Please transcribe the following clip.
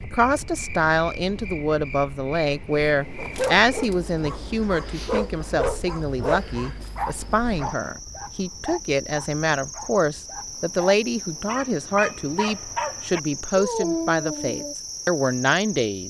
crossed a stile into the wood above the lake where, as he was in the humor to think himself signally lucky, espying her, he took it as a matter of course that the lady who taught his heart to leap should be posted by the fates. There were 9 days